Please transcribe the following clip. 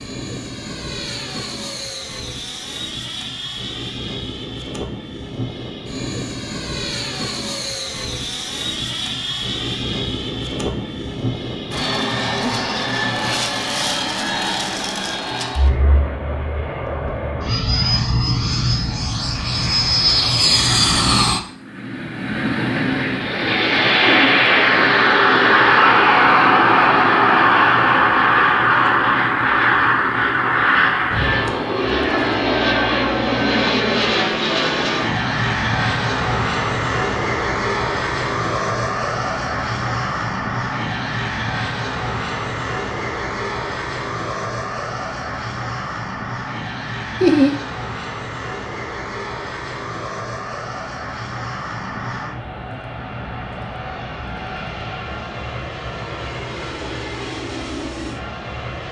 (no speech)